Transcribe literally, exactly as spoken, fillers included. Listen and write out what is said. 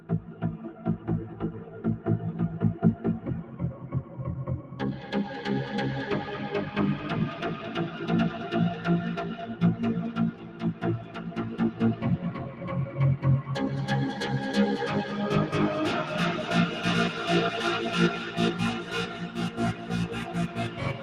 (no speech)